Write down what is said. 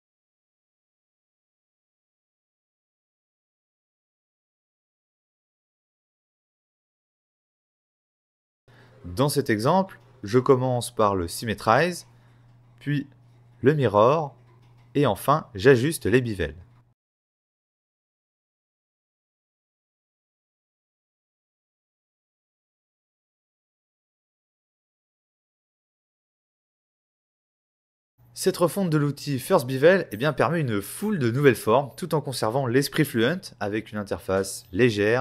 Dans cet exemple, je commence par le Symmetrize, puis le Mirror, et enfin j'ajuste les bivelles. Cette refonte de l'outil First Bevel permet une foule de nouvelles formes tout en conservant l'esprit Fluent avec une interface légère,